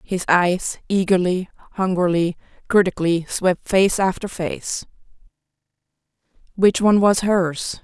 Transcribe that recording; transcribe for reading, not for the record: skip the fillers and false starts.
His eyes eagerly, hungrily, critically swept face after face. Which one was hers?